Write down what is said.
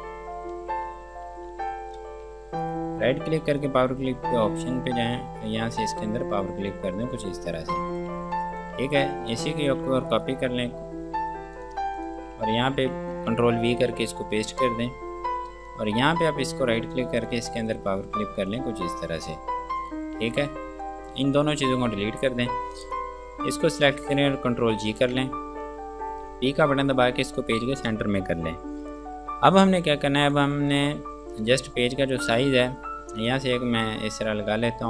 Right click करके power click के option पे जाएं, यहाँ से इसके अंदर पावर क्लिक कर दें कुछ इस तरह से, ठीक है। इसी की और कॉपी कर लें और यहाँ पे Ctrl+V करके इसको पेस्ट कर दें और यहाँ पे आप इसको राइट क्लिक करके इसके अंदर पावर क्लिक कर लें कुछ इस तरह से, ठीक है। इन दोनों चीज़ों को डिलीट कर दें। इसको सिलेक्ट करें और Ctrl+G कर लें, P का बटन दबा के इसको पेज के सेंटर में कर लें। अब हमने क्या करना है, अब हमने जस्ट पेज का जो साइज़ है यहाँ से एक मैं इस तरह लगा लेता हूँ।